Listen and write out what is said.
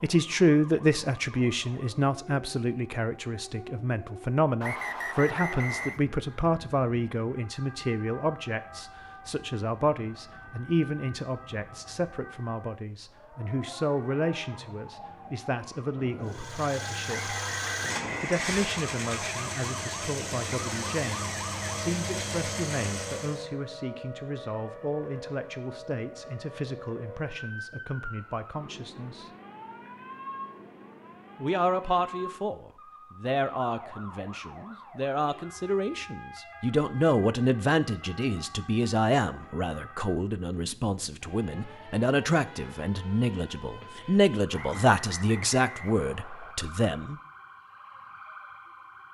It is true that this attribution is not absolutely characteristic of mental phenomena, for it happens that we put a part of our ego into material objects, such as our bodies, and even into objects separate from our bodies, and whose sole relation to us is that of a legal proprietorship. The definition of emotion, as it is taught by W. James, seems expressly made for us who are seeking to resolve all intellectual states into physical impressions accompanied by consciousness. We are a party of four. There are conventions, there are considerations. You don't know what an advantage it is to be as I am, rather cold and unresponsive to women, and unattractive and negligible. Negligible, that is the exact word. To them.